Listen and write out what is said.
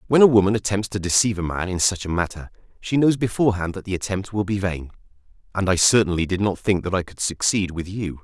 When a woman attempts to deceive a man in such a matter, she knows beforehand that the attempt will be vain. And I certainly did not think that I could succeed with you.